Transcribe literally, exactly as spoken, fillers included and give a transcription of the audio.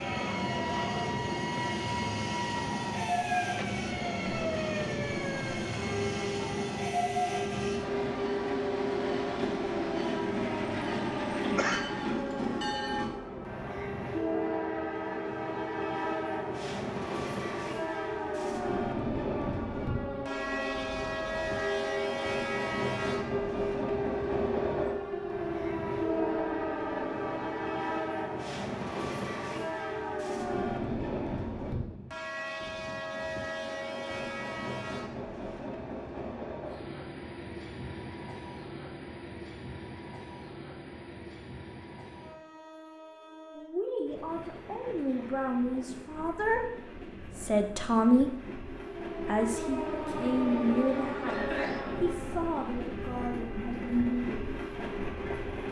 Are the only brownies, Father, said Tommy. As he came near the house, he saw that the garden had been moved.